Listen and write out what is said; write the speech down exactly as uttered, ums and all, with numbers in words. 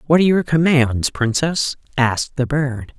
"What are your commands, Princess?" asked the bird.